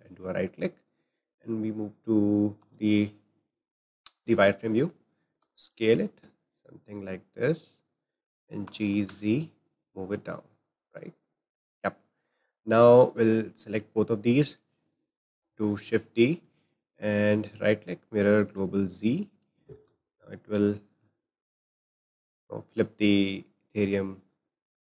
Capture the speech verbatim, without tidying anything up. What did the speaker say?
and do a right click, and we move to the the wireframe view, scale it something like this, and G Z, move it down, right? Yep. Now we'll select both of these, do Shift D and right click, mirror global Z. Now it will you know, flip the Ethereum